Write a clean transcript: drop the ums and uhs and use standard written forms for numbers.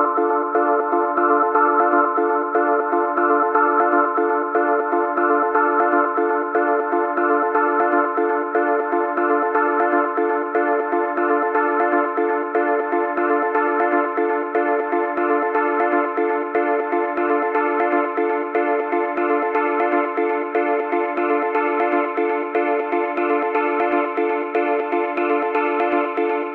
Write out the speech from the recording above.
(no speech)